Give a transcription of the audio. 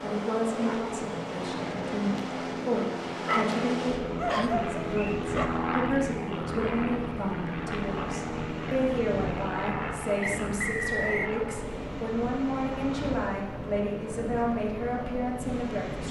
Say some 6 or 8 weeks, when one morning in July, Lady Isabel made her appearance in the breakfast